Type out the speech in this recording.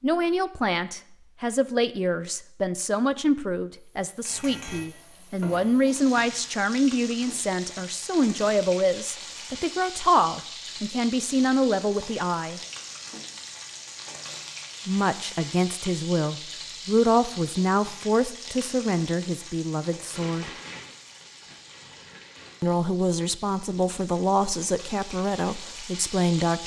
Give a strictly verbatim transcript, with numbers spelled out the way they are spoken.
No annual plant has of late years been so much improved as the sweet pea, and one reason why its charming beauty and scent are so enjoyable is that they grow tall and can be seen on a level with the eye. Much against his will, Rudolph was now forced to surrender his beloved sword. The general who was responsible for the losses at Caporetto, explained Doctor